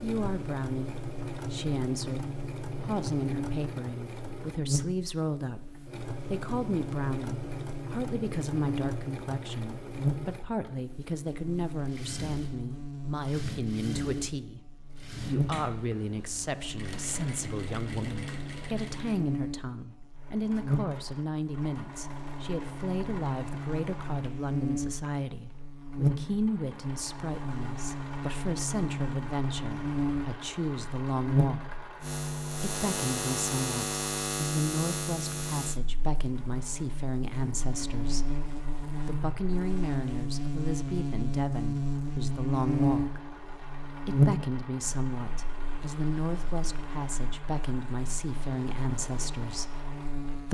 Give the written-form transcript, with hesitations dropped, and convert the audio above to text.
You are Brownie, she answered, pausing in her papering, with her sleeves rolled up. They called me Brownie, partly because of my dark complexion, but partly because they could never understand me. My opinion to a T. You are really an exceptionally sensible young woman. She had a tang in her tongue, and in the course of 90 minutes, she had flayed alive the greater part of London society, with keen wit and sprightliness, but for a centre of adventure, I choose the long walk. It beckoned me somewhat, as the Northwest Passage beckoned my seafaring ancestors, the buccaneering mariners of Elizabethan Devon, whose the long walk. It beckoned me somewhat, as the Northwest Passage beckoned my seafaring ancestors,